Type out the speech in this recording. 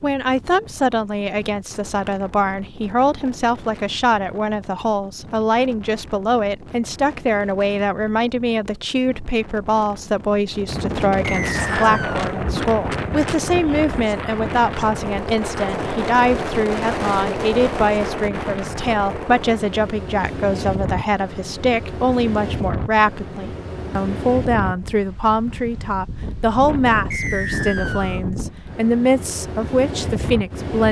When I thumped suddenly against the side of the barn, he hurled himself like a shot at one of the holes, alighting just below it, and stuck there in a way that reminded me of the chewed paper balls that boys used to throw against the blackboard in school. With the same movement, and without pausing an instant, he dived through headlong, aided by a spring from his tail, much as a jumping jack goes over the head of his stick, only much more rapidly. Full down through the palm tree top, the whole mass burst into flames, in the midst of which the phoenix blended